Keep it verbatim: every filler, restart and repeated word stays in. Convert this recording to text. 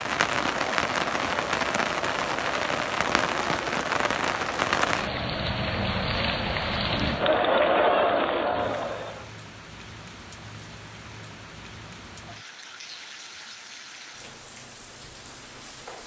(no speech)